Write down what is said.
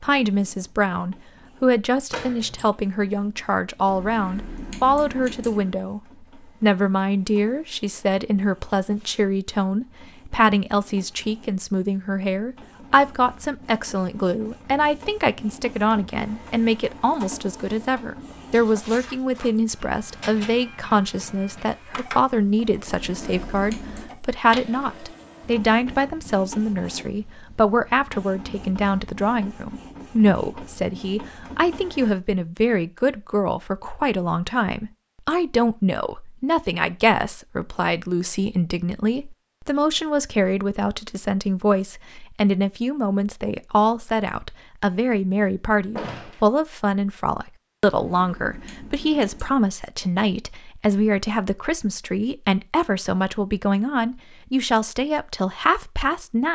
Kind Mrs. Brown, who had just finished helping her young charge all round, followed her to the window. "Never mind, dear," she said in her pleasant, cheery tone, patting Elsie's cheek and smoothing her hair. "I've got some excellent glue, and I think I can stick it on again, and make it almost as good as ever." There was lurking within his breast a vague consciousness that her father needed such a safeguard, but had it not. They dined by themselves in the nursery, but were afterward taken down to the drawing room. "No," said he, "I think you have been a very good girl for quite a long time." "I don't know. Nothing, I guess," replied Lucy indignantly. The motion was carried without a dissenting voice, and in a few moments they all set out, a very merry party, full of fun and frolic. "A little longer, but he has promised that tonight, as we are to have the Christmas tree and ever so much will be going on, you shall stay up till 9:30.